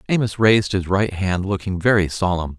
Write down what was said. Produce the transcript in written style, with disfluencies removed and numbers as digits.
Amos raised his right hand, looking very solemn.